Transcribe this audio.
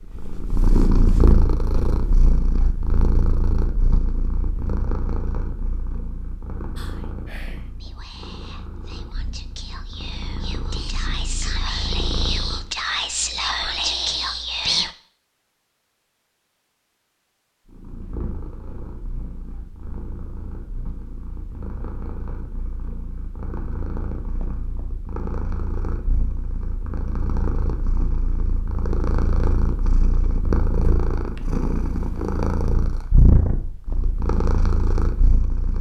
(no speech)